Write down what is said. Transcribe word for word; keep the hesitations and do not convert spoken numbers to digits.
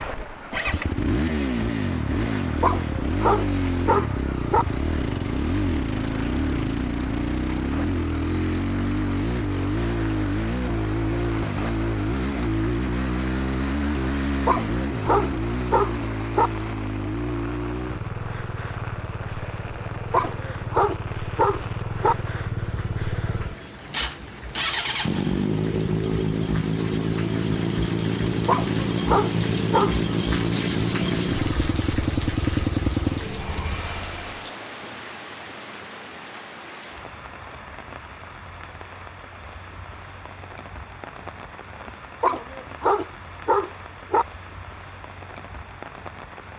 (no speech)